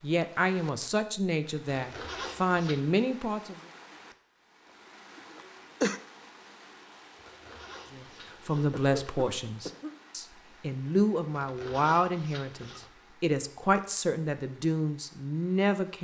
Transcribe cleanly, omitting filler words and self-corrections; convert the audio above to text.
Yet I am of such nature that, find in many parts of from the blessed portions. In lieu of my wild inheritance, it is quite certain that the dunes never came